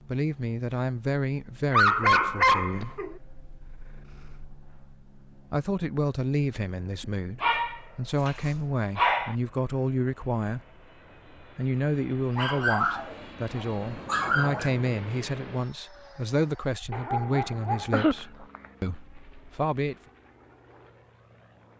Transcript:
Believe me that I am very, very grateful to you. I thought it well to leave him in this mood, and so I came away, and you've got all you require, and you know that you will never want, that is all." When I came in, he said at once, as though the question had been waiting on his lips, "Far be it